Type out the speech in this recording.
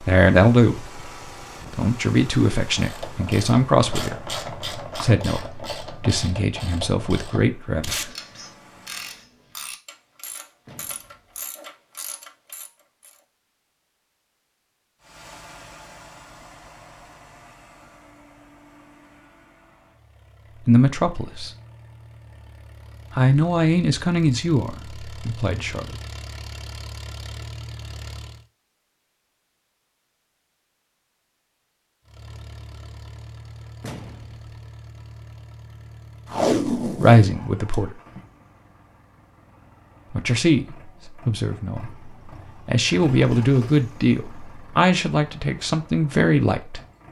There, that'll do. Don't you be too affectionate, in case I'm cross with you, said Noah, disengaging himself with great gravity. In the metropolis. I know I ain't as cunning as you are, replied Charlotte. Rising with the porter. What you see, observed Noah, as she will be able to do a good deal, I should like to take something very light,